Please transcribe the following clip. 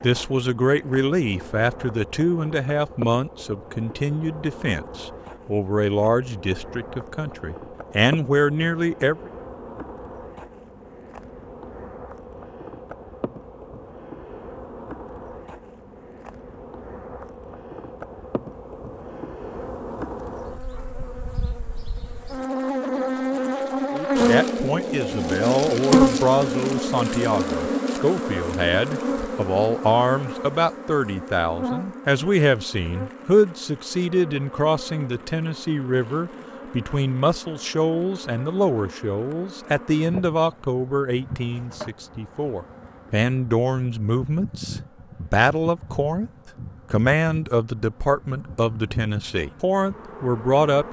This was a great relief after the 2.5 months of continued defense over a large district of country, and where nearly every at Point Isabel or Brazos Santiago, Schofield had, of all arms, about 30,000. As we have seen, Hood succeeded in crossing the Tennessee River between Muscle Shoals and the Lower Shoals at the end of October 1864. Van Dorn's movements, Battle of Corinth, command of the Department of the Tennessee. Corinth were brought up